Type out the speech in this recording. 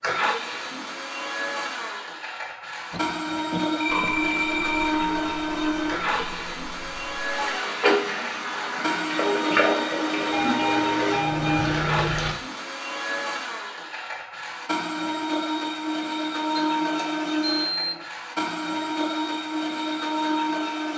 (no speech)